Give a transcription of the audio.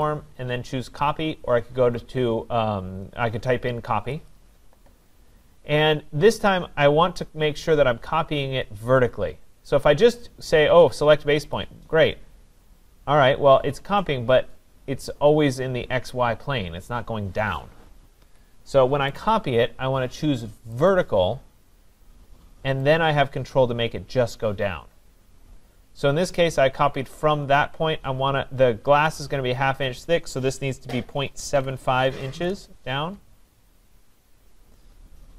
form and then choose copy, or I could go I could type in copy. And this time I want to make sure that I'm copying it vertically. So if I just say, oh, select base point, great. All right, well, it's copying, but it's always in the XY plane. It's not going down. So when I copy it, I want to choose vertical, and then I have control to make it just go down. So in this case, I copied from that point. The glass is going to be 1/2 inch thick, so this needs to be 0.75 inches down.